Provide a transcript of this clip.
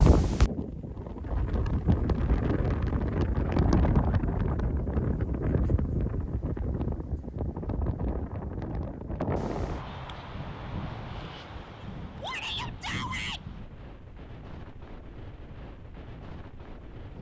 What are you doing?